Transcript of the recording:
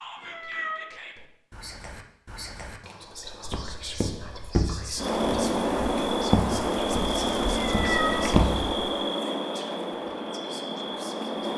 (no speech)